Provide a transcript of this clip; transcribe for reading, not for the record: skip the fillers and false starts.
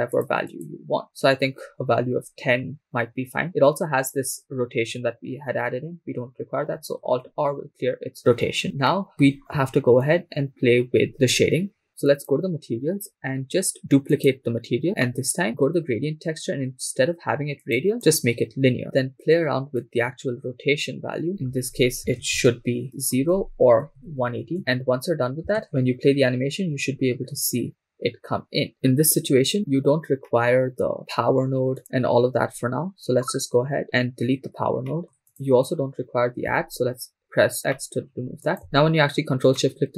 whatever value you want. So I think a value of 10 might be fine. It also has this rotation that we had added in. We don't require that. So Alt-R will clear its rotation. Now we have to go ahead and play with the shading. So let's go to the materials and just duplicate the material. And this time go to the gradient texture, and instead of having it radial, just make it linear. Then play around with the actual rotation value. In this case, it should be 0 or 180. And once you're done with that, when you play the animation, you should be able to see it come in. In this situation, you don't require the power node and all of that for now. So let's just go ahead and delete the power node. You also don't require the add. So let's press X to remove that. Now, when you actually Control-Shift-Click